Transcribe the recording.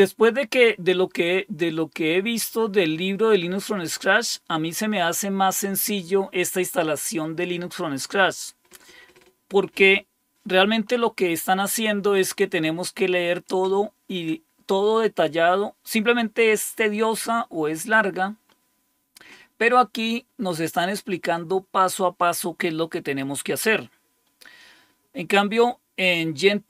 Después de lo que he visto del libro de Linux from Scratch, a mí se me hace más sencillo esta instalación de Linux from Scratch, porque realmente lo que están haciendo es que tenemos que leer todo y todo detallado. Simplemente es tediosa o es larga, pero aquí nos están explicando paso a paso qué es lo que tenemos que hacer. En cambio, en Gentoo